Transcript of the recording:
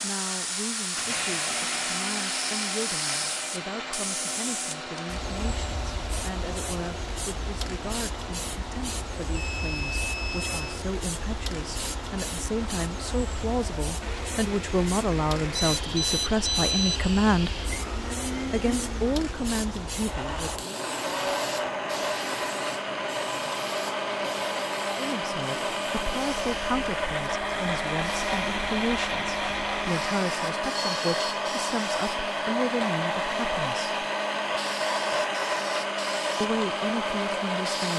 Now, reason issues its commands unwillingly, without promising anything to the inclinations, and, as it were, with disregard and contempt for these claims, which are so impetuous, and at the same time so plausible, and which will not allow themselves to be suppressed by any command. Against all commands of duty in himself a powerful counterpoise in his wants and inclinations, the entire satisfaction of which he sums up under the name of happiness. Away anything from this